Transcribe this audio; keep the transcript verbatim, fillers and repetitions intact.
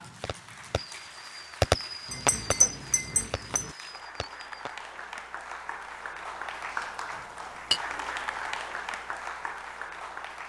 (no speech)